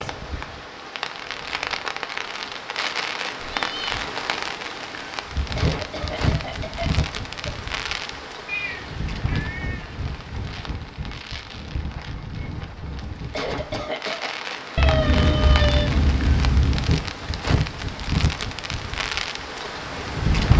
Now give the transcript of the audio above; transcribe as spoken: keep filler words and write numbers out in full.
(no speech)